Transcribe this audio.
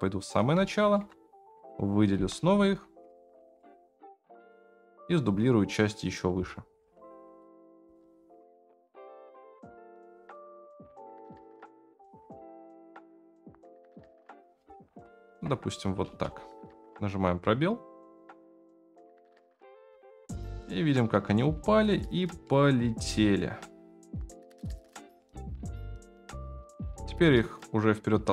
пойду в самое начало, выделю снова их и сдублирую части еще выше. Допустим, вот так. Нажимаем пробел. И видим, как они упали и полетели. Теперь их уже вперед